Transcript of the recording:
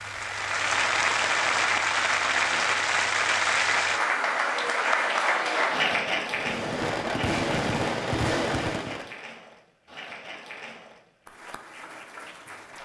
(no speech)